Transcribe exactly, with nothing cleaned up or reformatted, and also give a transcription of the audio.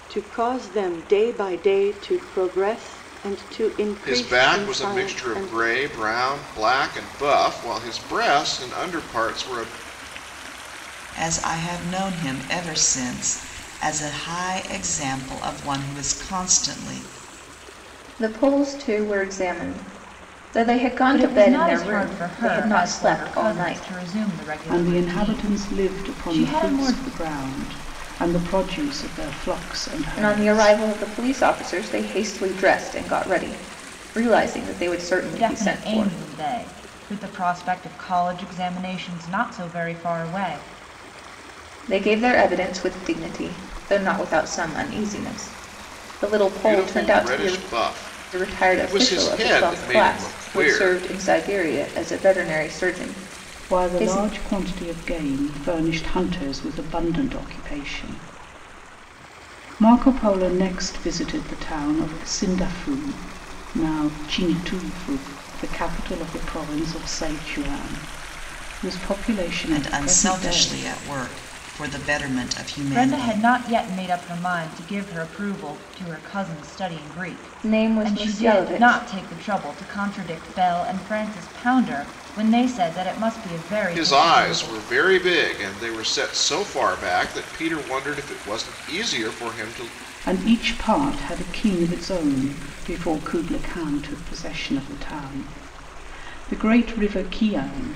to cause them day by day to progress and to increase. His back was a mixture of gray, brown, black, and buff, while his breasts and underparts were a... As I have known him ever since, as a high example of one who is constantly... The Poles, too, were examined. Though they had gone but to bed in their room, they had not slept all night. To resume the regular and the inhabitants lived upon she the fruits of the ground, and the produce of their flocks and herds. And on the arrival of the police officers, they hastily dressed and got ready, realizing that they would certainly be sent for. Day, with the prospect of college examinations not so very far away. They gave their evidence with dignity, though not without some uneasiness. The little Pole turned out to be a retired official of the twelfth class, who had served in Siberia as a veterinary surgeon. While the his large quantity of game furnished hunters with abundant occupation. Marco Polo next visited the town of Sindafu, now Chinitufu, the capital of the province of Sichuan, whose population and unselfishly at work for the betterment of humanity. Brenda had not yet made up her mind to give her approval to her cousin's studying Greek. Name was and she did not take the trouble to contradict Bell and Francis Pounder when they said that it must be a very... His eyes were very big, and they were set so far back that Peter wondered if it wasn't easier for him to... And each part had a king of its own before Kublai Khan took possession of the town. The great river Kiang